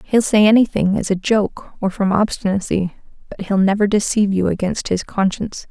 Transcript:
He'll say anything as a joke or from obstinacy, but he'll never deceive you against his conscience.